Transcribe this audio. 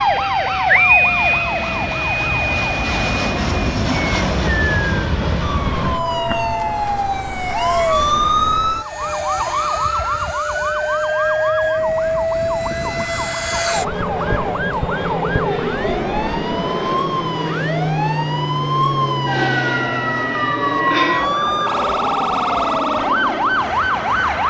(no speech)